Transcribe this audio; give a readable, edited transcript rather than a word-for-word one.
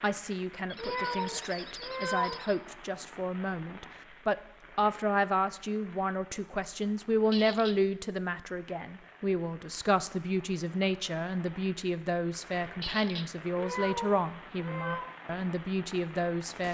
I see you cannot put the thing straight, as I had hoped just for a moment, but after I have asked you 1 or 2 questions, we will never allude to the matter again. We will discuss the beauties of nature and the beauty of those fair companions of yours later on, he remarked, and the beauty of those fair